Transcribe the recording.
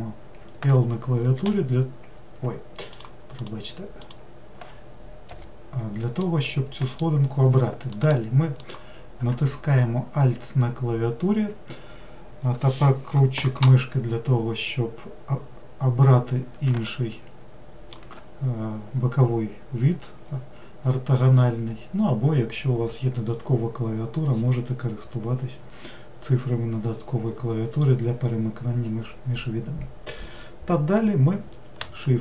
L на клавіатурі для того, щоб цю сходинку обрати. Далі ми натискаємо Alt на клавіатурі та прокрутчик мишки для того, щоб обрати інший боковий від, ортогональний. Ну або якщо у вас є додаткова клавіатура, можете користуватись цифрами на додатковій клавіатурі для перемикання між відами. Та далі ми